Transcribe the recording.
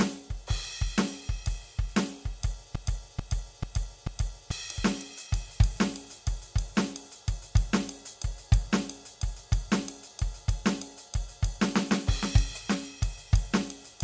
(no speech)